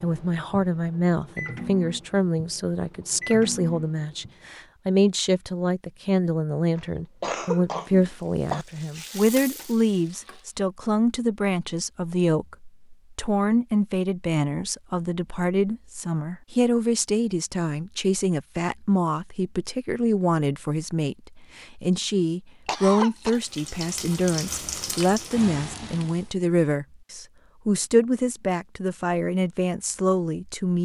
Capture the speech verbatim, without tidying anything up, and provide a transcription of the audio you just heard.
and with my heart in my mouth and fingers trembling so that I could scarcely hold the match, I made shift to light the candle in the lantern and went fearfully after him. Withered leaves still clung to the branches of the oak, torn and faded banners of the departed summer. He had overstayed his time chasing a fat moth he particularly wanted for his mate, and she, growing thirsty past endurance, left the nest and went to the river, who stood with his back to the fire and advanced slowly to meet